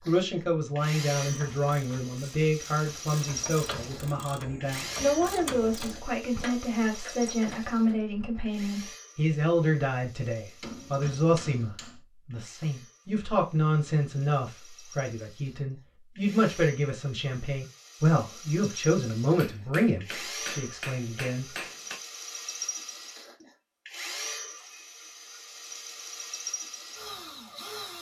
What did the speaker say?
Grushenka was lying down in her drawing room on the big, hard, clumsy sofa with the mahogany back. No wonder Louis was quite content to have such an accommodating companion. His elder died today, Father Zosima, the saint. You've talked nonsense enough, cried Rakitin. You'd much better give us some champagne. Well, you have chosen a moment to bring him, she exclaimed again.